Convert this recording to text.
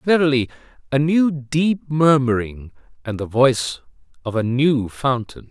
Verily, a new deep murmuring, and the voice of a new fountain.